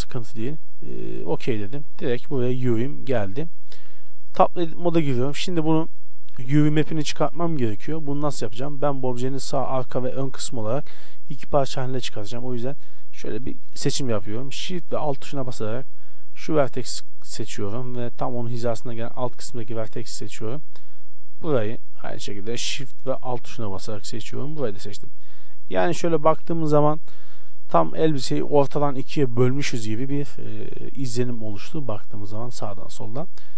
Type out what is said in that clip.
sıkıntı değil. Okey dedim. Direkt buraya UV'm geldi. Tablo edit moda giriyorum. Şimdi bunu UV map'ini çıkartmam gerekiyor. Bunu nasıl yapacağım? Ben bu objenin sağ, arka ve ön kısmı olarak iki parça halinde çıkaracağım. O yüzden şöyle bir seçim yapıyorum. Shift ve alt tuşuna basarak şu vertex seçiyorum ve tam onun hizasına gelen alt kısmındaki vertex seçiyorum. Burayı aynı şekilde Shift ve alt tuşuna basarak seçiyorum. Burayı da seçtim. Yani şöyle baktığımız zaman tam elbiseyi ortadan ikiye bölmüşüz gibi bir izlenim oluştu. Baktığımız zaman sağdan soldan.